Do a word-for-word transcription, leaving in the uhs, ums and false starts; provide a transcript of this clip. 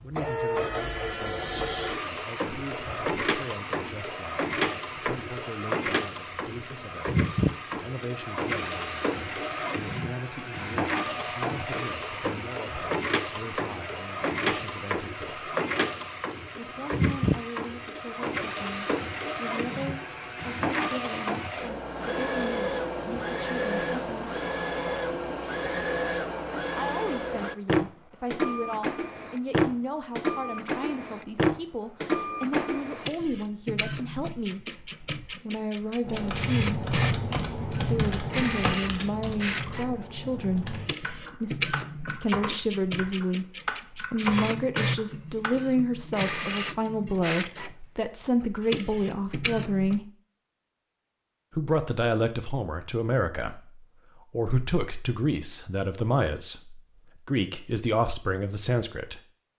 What do you consider the outcomes of that? As we've experienced and just uh, transported later about the basis of ethics, innovation is innovating. Humanity is willing, and wants to do, to put moral principles very high among the foundations of antiquity. With one hand I relieve the children's suffering, with the other I take dividends from the very myth that makes the children suffer. I always send for you, if I do at all, and yet you know how hard I'm trying to help these people, and that you're the only one here that can help me. When I arrived on the scene, they were the center of an admiring crowd of children. Miss Kendall shivered visibly, and Margaret was just delivering herself of a final blow that sent the great bully off blubbering. Who brought the dialect of Homer to America? Or who took to Greece that of the Mayas? Greek is the offspring of the Sanskrit.